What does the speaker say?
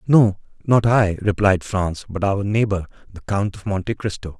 "No, not I," replied Franz, "but our neighbor, the Count of Monte Cristo."